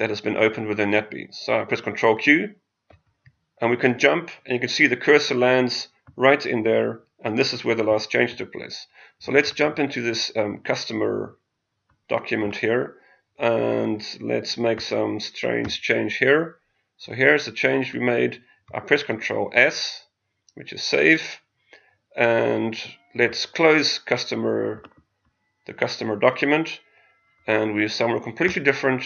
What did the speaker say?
that has been opened within NetBeans. So I press Control Q, and we can jump, and you can see the cursor lands right in there, and this is where the last change took place. So let's jump into this customer document here, and let's make some strange change here. So here's the change we made. I press Control S, which is save, and let's close the customer document, and we have somewhere completely different